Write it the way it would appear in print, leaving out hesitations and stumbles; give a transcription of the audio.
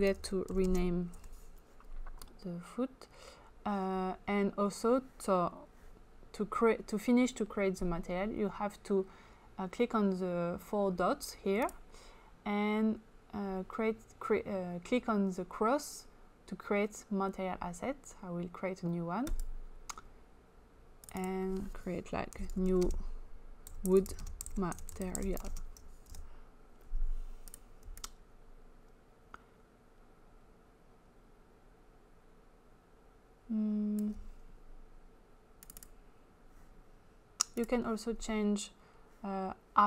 Get to rename the foot and also to finish to create the material, you have to click on the 4 dots here and click on the cross to create material asset. I will create a new one and create like new wood material. You can also change